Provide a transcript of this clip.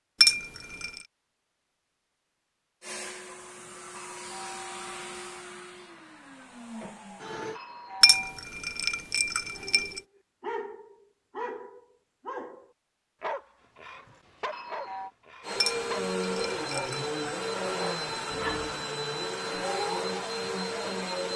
(no speech)